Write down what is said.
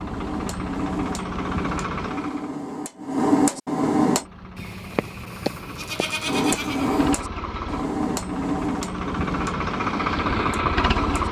(no speech)